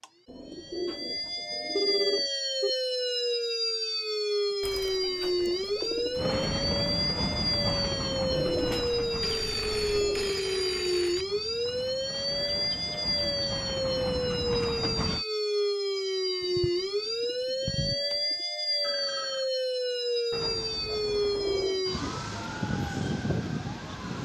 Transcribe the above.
(no speech)